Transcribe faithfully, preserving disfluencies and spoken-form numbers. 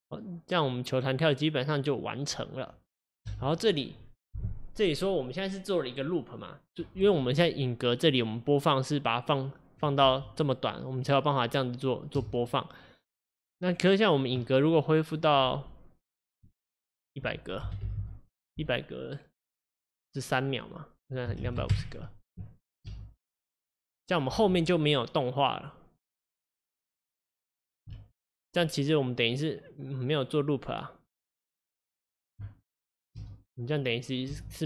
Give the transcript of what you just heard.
哦，这样我们球弹跳基本上就完成了。然后这里这里说我们现在是做了一个 loop 嘛，就因为我们现在影格这里我们播放是把它放放到这么短，我们才有办法这样子做做播放。那可是像我们影格如果恢复到一百格，一百格是三秒嘛，那两百五十格，这样我们后面就没有动画了。这样其实我们等于是没有做 loop 啊，你这样等于是是